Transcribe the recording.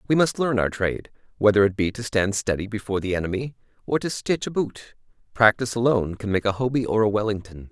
We must learn our trade, whether it be to stand steady before the enemy or to stitch a boot. Practice alone can make a Hobie or a Wellington.